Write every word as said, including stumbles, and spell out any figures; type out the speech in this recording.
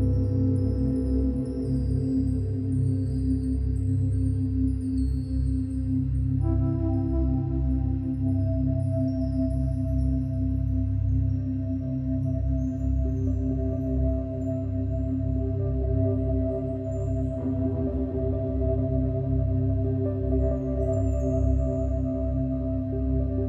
(no speech)